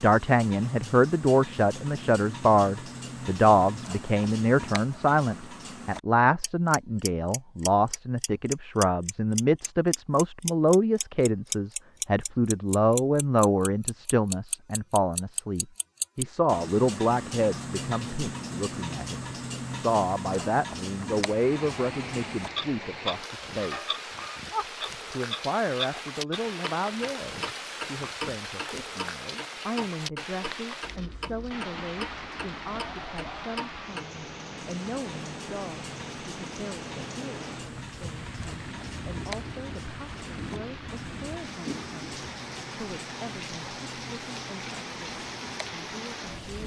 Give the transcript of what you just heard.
D'Artagnan had heard the door shut and the shutters barred. The dogs became in their turn silent. At last a nightingale, lost in a thicket of shrubs, in the midst of its most melodious cadences, had fluted low and lower into stillness and fallen asleep. He saw little black heads become pink looking at him, saw by that means a wave of recognition sweep across his face. To inquire after the little Lavalier, who had trained her 15 years. I am in the dresses and sewing the lace been occupied some time, and no one saw because there was the hair and also the costume robe of hair on the front, so it's everything keeps looking and touching, and